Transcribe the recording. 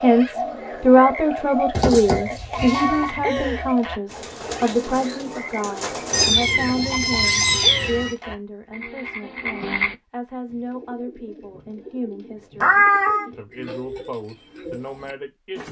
Hence, throughout their troubled career, the Hebrews had been conscious of the presence of God and have found in Him their defender and personal friend, as has no other people in human history. Of Israel's foes, the nomadic Israel.